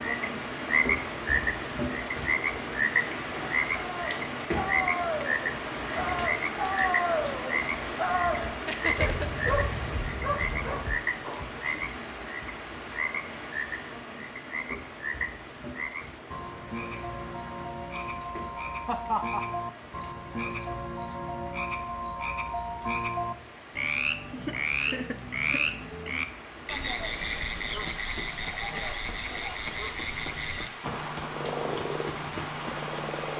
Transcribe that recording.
(no speech)